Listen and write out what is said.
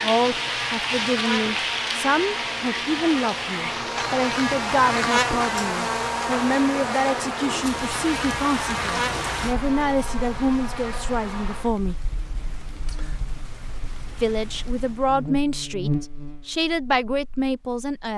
All have forgiven me. Some have even loved me. But I think that God has not pardoned me. The memory of that execution pursues me constantly. And every night I see that woman's ghost rising before me. Village with a broad main street, shaded by great maples and